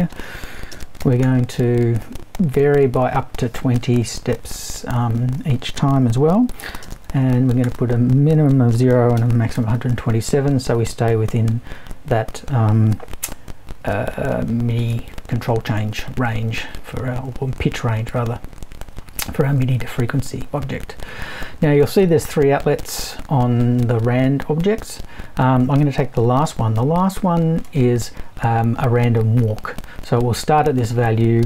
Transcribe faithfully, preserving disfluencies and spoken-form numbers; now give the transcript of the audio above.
We're going to vary by up to twenty steps um, each time as well, and we're going to put a minimum of zero and a maximum of one hundred twenty-seven, so we stay within that um, uh, MIDI control change range for our, or pitch range rather, for our MIDI to frequency object. Now you'll see there's three outlets on the RAND objects. Um, I'm going to take the last one. The last one is um, a random walk. So we'll start at this value,